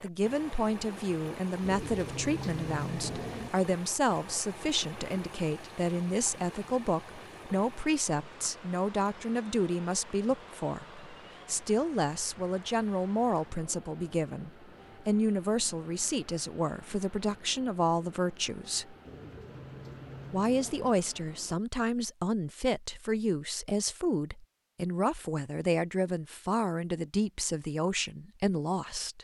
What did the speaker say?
The given point of view and the method of treatment announced are themselves sufficient to indicate that in this ethical book no precepts, no doctrine of duty must be looked for. Still less will a general moral principle be given, an universal receipt, as it were, for the production of all the virtues. Why is the oyster sometimes unfit for use as food? In rough weather they are driven far into the deeps of the ocean and lost.